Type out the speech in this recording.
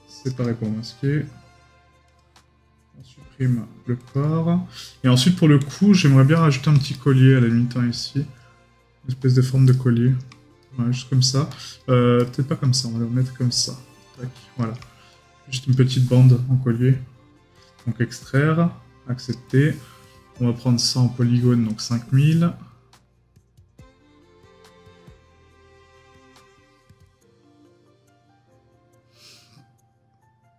séparer pour masquer. On supprime le corps. Et ensuite, pour le cou, j'aimerais bien rajouter un petit collier à la limite ici. Une espèce de forme de collier. Ouais, juste comme ça. Peut-être pas comme ça, on va le mettre comme ça. Tac, voilà. Juste une petite bande en collier. Donc extraire, accepter. On va prendre ça en polygone, donc 5000.